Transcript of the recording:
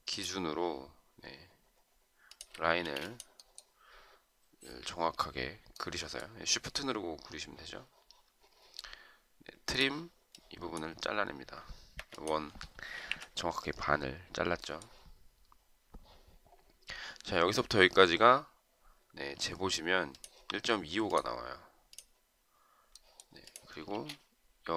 기준으로 라인을 정확하게 그리셔서요. 쉬프트 누르고 그리시면 되죠. 트림 이 부분을 잘라냅니다. 원 정확하게 반을 잘랐죠. 자, 여기서부터 여기까지가 재보시면 1.25가 나와요. 그리고